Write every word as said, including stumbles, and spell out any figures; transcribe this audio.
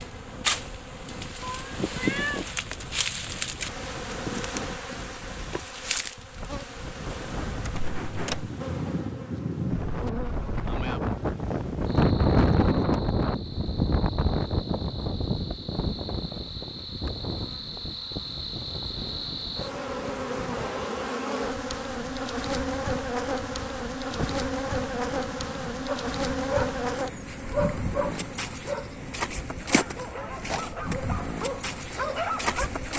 Mamaya pa.